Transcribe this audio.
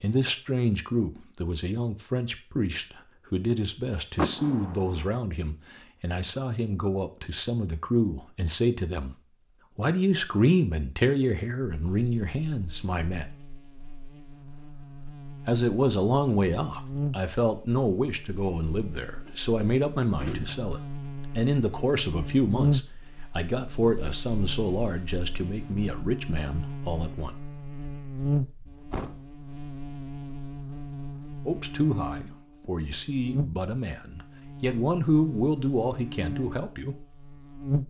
In this strange group, there was a young French priest who did his best to soothe those round him, and I saw him go up to some of the crew and say to them, "Why do you scream and tear your hair and wring your hands, my men?" As it was a long way off, I felt no wish to go and live there, so I made up my mind to sell it. And in the course of a few months, I got for it a sum so large as to make me a rich man all at once. Hopes too high, for you see but a man, yet one who will do all he can to help you.